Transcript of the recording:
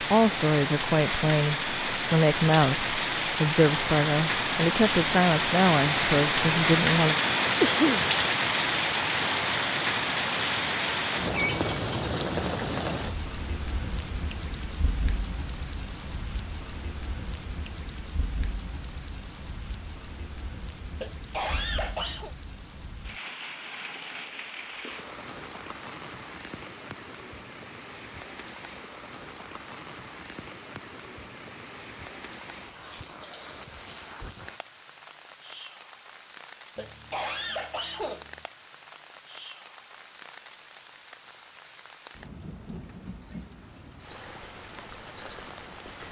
"All stories are quite plain when they come out," observed Spargo. "And he kept his silence now, I suppose, because he didn't want